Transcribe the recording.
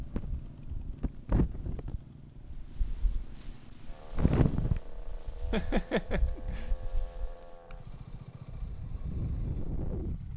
(no speech)